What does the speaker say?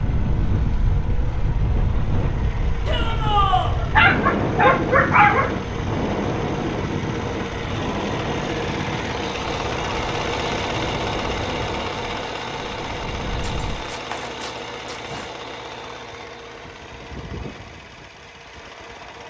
(no speech)